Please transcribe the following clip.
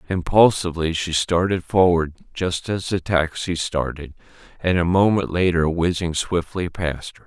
Impulsively, she started forward just as the taxi started, and a moment later whizzing swiftly past her.